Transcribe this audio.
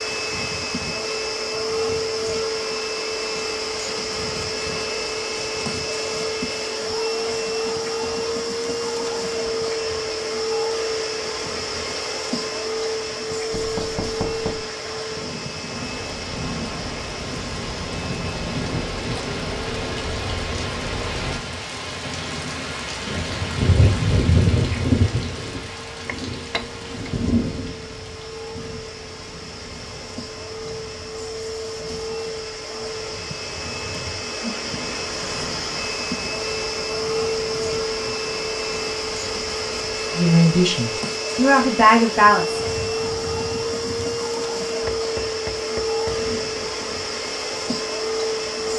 Rendition. You're off a bag of ballast.